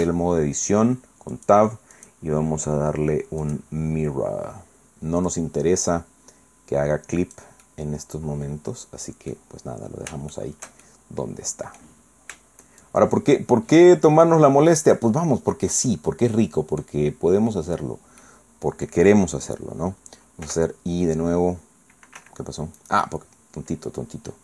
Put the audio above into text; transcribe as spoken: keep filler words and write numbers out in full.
el modo de edición con Tab y vamos a darle un mirror. No nos interesa que haga clip en estos momentos, así que pues nada, lo dejamos ahí donde está. Ahora, ¿por qué, ¿por qué tomarnos la molestia? Pues vamos, porque sí, porque es rico, porque podemos hacerlo, porque queremos hacerlo, ¿no? Vamos a hacer y de nuevo, ¿qué pasó? Ah, porque tontito, tontito.